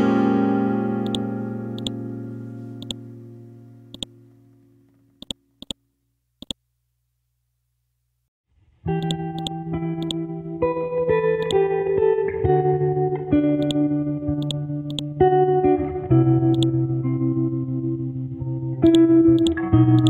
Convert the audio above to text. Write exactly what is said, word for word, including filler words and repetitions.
(no speech)